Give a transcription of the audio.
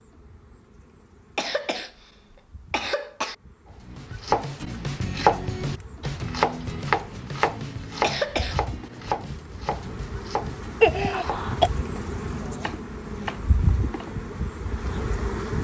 (no speech)